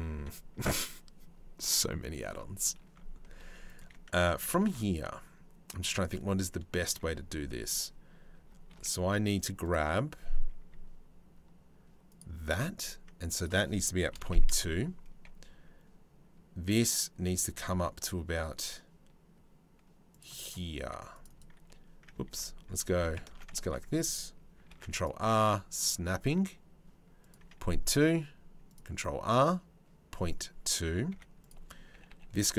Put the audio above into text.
So many add-ons. From here, I'm just trying to think what is the best way to do this. So I need to grab that, and so that needs to be at 0.2. This needs to come up to about here. Whoops. Let's go like this. Control R, snapping. 0.2. Control R, 0.2. This